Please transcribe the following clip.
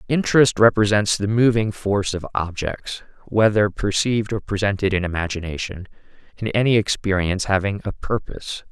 Interest represents the moving force of objects, whether perceived or presented in imagination, in any experience having a purpose.